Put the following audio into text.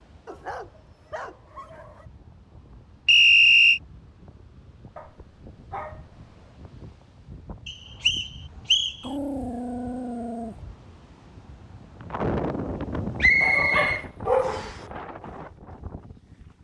(no speech)